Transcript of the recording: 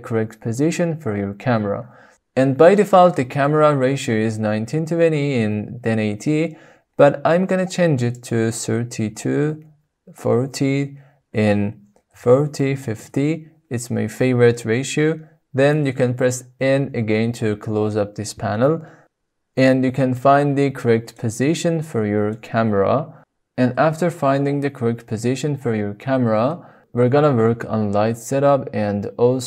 correct position for your camera. And by default, the camera ratio is 1920 in 1080, but I'm gonna change it to 32:40 in 40:50. It's my favorite ratio. Then you can press N again to close up this panel, and you can find the correct position for your camera. And after finding the correct position for your camera, we're gonna work on light setup and also